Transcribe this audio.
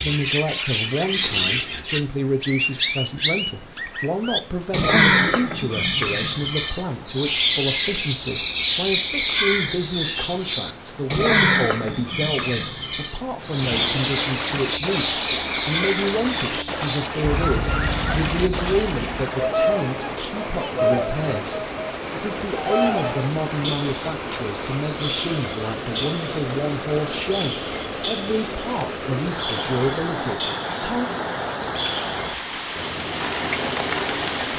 when the collector one time simply reduces present rental, while not preventing future restoration of the plant to its full efficiency. By affixing business contracts, the waterfall may be dealt with apart from those conditions to its use, and may be rented, as a field is, with the agreement that the tenant keep up the repairs. It is the aim of the modern manufacturers to make machines like the wonderful one-horse show, every part of equal durability.